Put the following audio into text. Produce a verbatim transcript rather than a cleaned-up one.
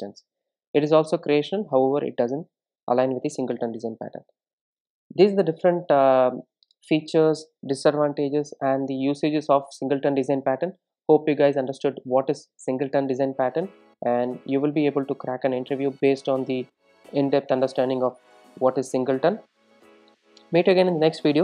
distance. It is also creational, however it doesn't align with the singleton design pattern. These are the different uh, features, disadvantages and the usages of singleton design pattern. Hope you guys understood what is singleton design pattern, and you will be able to crack an interview based on the in-depth understanding of what is singleton. Meet again in the next video.